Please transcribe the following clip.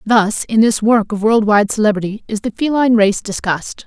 Thus, in this work of worldwide celebrity is the feline race discussed.